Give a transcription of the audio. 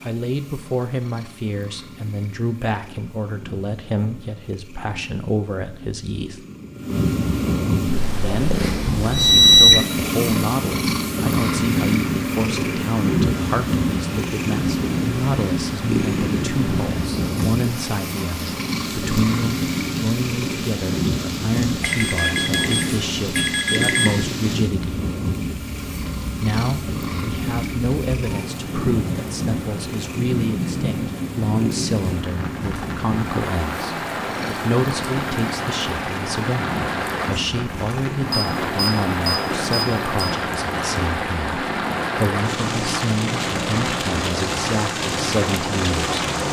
I laid before him my fears, and then drew back in order to let him get his passion over at his ease. Then, unless you fill up the whole Nautilus, I don't see how you can force it down into the heart of these liquid masses. The Nautilus is made up of 2 poles, one inside the other. Between them, joining them together are iron T-bars that give this ship the utmost rigidity. Now, we have no evidence to prove that Snuffles is really extinct, long cylinder with conical ends. It noticeably takes the shape of a cigar, a shape already adopted in London for several projects of the same kind. The length of the cylinder and end is exactly 70 meters.